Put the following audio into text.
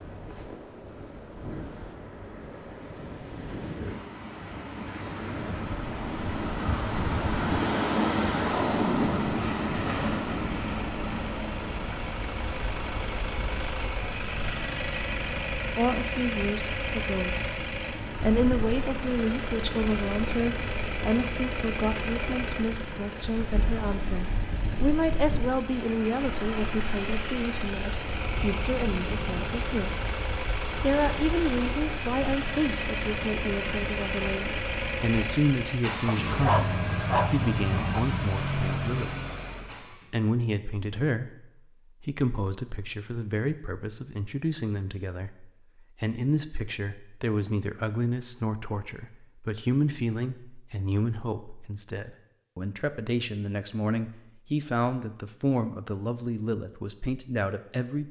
Or a few years ago. And in the wave of relief which overwhelmed her, Annesley forgot Ruthven Smith's question and her answer. We might as well be in reality what we played at being tonight, Mr. and Mrs. Darcy Smith. There are even reasons why I'm pleased that you've made me a present of the name. And as soon as he had finished crying, he began once more to paint Lily. And when he had painted her, he composed a picture for the very purpose of introducing them together. And in this picture there was neither ugliness nor torture, but human feeling and human hope instead. With trepidation the next morning, he found that the form of the lovely Lilith was painted out of every